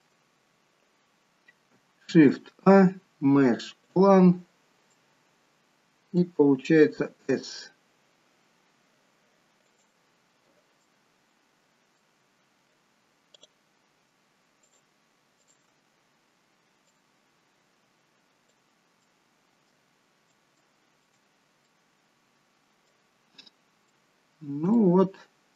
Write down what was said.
Shift-A, Mesh Plan, и получается S. Ну вот.